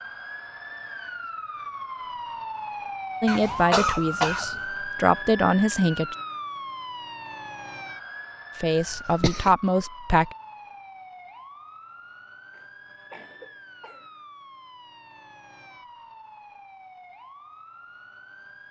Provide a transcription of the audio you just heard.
It by the tweezers, dropped it on his handkerchief face of the topmost pack.